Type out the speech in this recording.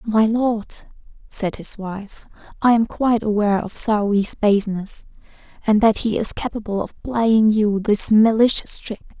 "My lord," said his wife, "I am quite aware of Saoui's baseness, and that he is capable of playing you this malicious trick.